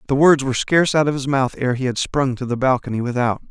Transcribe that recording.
The words were scarce out of his mouth ere he had sprung to the balcony without.